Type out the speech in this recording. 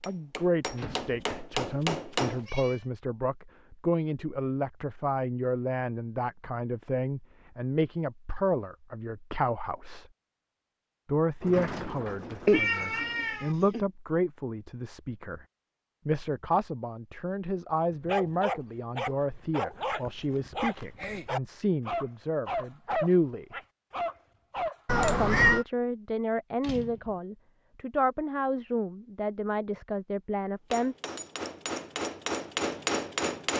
"A great mistake, Chisholm," interposed Mr. Brooke, "going into electrifying your land and that kind of thing, and making a parlor of your cow house." Dorothea colored with anger, and looked up gratefully to the speaker. Mr. Casaubon turned his eyes very markedly on Dorothea while she was speaking, and seemed to observe her newly. From theatre, dinner, and music hall to Torpenhow's room, that they might discuss their plan of campaign.